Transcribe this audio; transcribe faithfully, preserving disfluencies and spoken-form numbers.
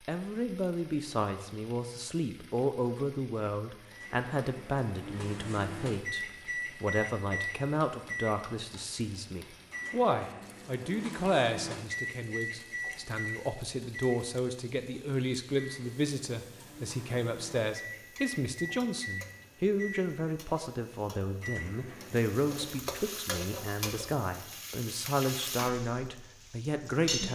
Everybody besides me was asleep all over the world and had abandoned me to my fate. Whatever might come out of the darkness to seize me. Why, I do declare, said Mister Kenwigs, standing opposite the door so as to get the earliest glimpse of the visitor as he came upstairs, it's Mister Johnson. Huge and very positive, although dim, they rose betwixt me and the sky. In the silent starry night, a yet greater